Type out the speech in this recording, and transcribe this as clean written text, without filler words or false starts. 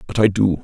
But I do.